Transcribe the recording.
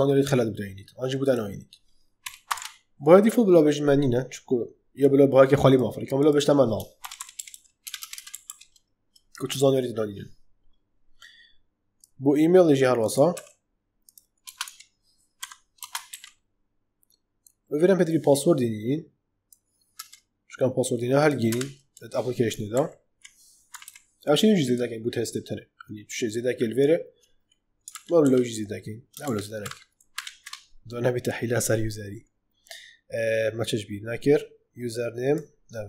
دارید خلال بدانید آنجا بودن آینید باید دیفول بلا بجید من نه چون یا بلا باید که خالی مافره که بلا بشتم من نام که چون دارید دانید با ایمیل جهر واسا ببینم پدری پاسورد دینین چون پاسورد دینا هل گیرین اپلیکیشن دا عشان يجي زيدا كاين بو تيست تاني يعني شي زيدا كاين الفيري ما ولا يجي زيدا كاين ولا زيدا لك دون هبي تحليلها صار يوزري ما تشبيه ناكر يوزر نيم